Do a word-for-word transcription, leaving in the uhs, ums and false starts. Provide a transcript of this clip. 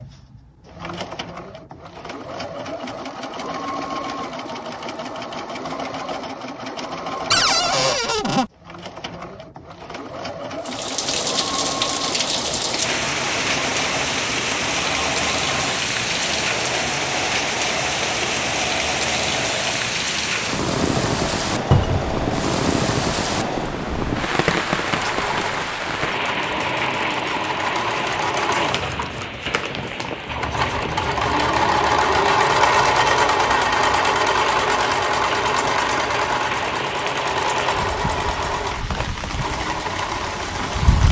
(no speech)